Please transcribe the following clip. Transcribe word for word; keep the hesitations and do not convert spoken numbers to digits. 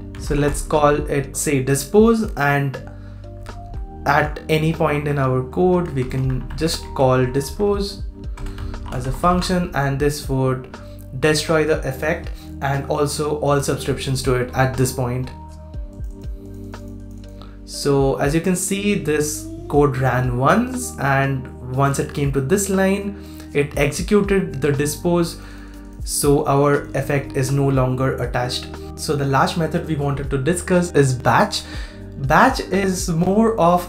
So let's call it, say, dispose, and at any point in our code we can just call dispose as a function, and this would destroy the effect and also all subscriptions to it at this point. So as you can see, this code ran once, and once it came to this line, it executed the dispose, so our effect is no longer attached. So the last method we wanted to discuss is batch. Batch is more of